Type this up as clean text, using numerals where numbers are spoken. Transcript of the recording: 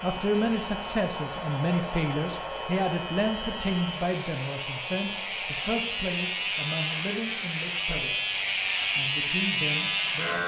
After many successes and many failures, he had at length attained by general consent the first place among living English poets, and between them